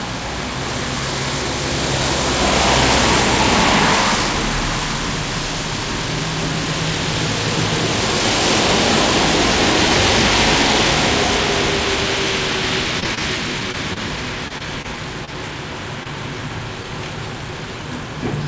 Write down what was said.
(no speech)